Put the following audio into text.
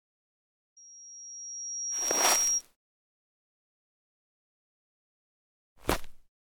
(no speech)